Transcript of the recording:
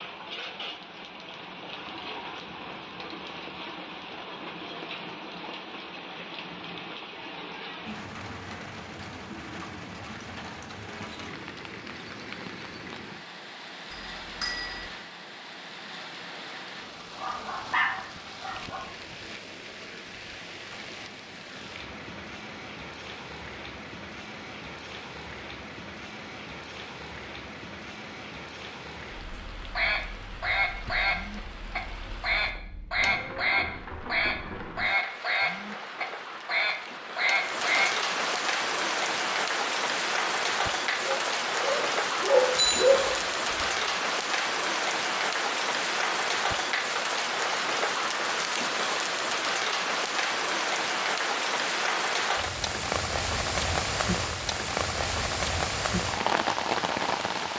(no speech)